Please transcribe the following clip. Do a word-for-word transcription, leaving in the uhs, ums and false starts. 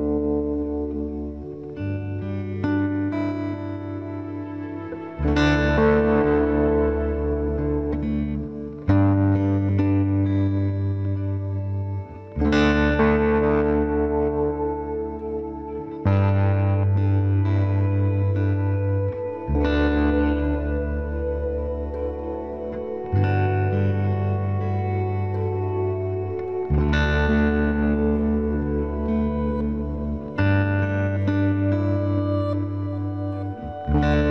(no speech)